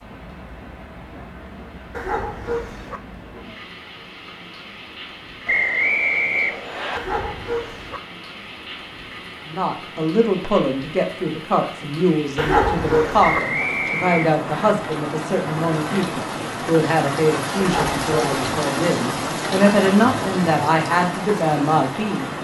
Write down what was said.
Not a little pulling to get through the carts and mules and to the coffin to find out the husband of a certain Monique who had had a fatal seizure before I was called in, and if it had not been that I had to demand my fee,